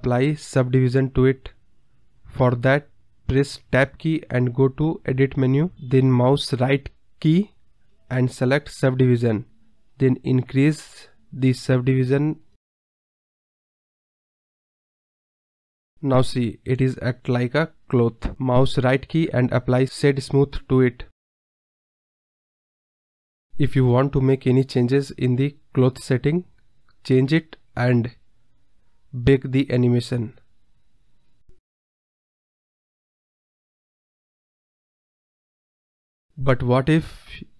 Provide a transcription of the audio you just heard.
apply subdivision to it. For that, press tab key and go to edit menu, then mouse right key and select subdivision, then increase the subdivision. Now see, it is act like a cloth. Mouse right key and apply shade smooth to it. If you want to make any changes in the cloth setting, change it and bake the animation. But what if